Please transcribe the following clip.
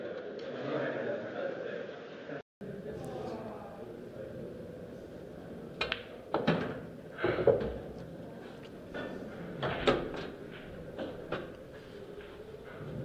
(no speech)